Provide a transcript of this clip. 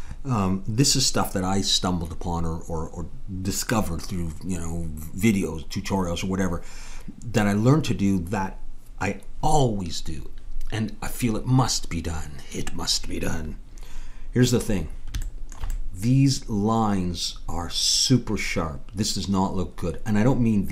This is stuff that I stumbled upon or discovered through, videos, tutorials, or whatever, that I learned to do, that I always do. And I feel it must be done. It must be done. Here's the thing. These lines are super sharp. This does not look good. And I don't mean